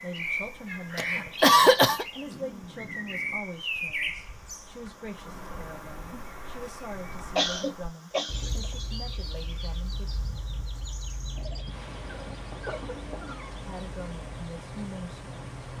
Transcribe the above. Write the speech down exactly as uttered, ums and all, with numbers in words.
Lady Chiltern had met her before, and as Lady Chiltern was always generous, she was gracious to Aragorn. She was sorry to see Lady Drummond, so she connected Lady Drummond with Aragorn in his human strength.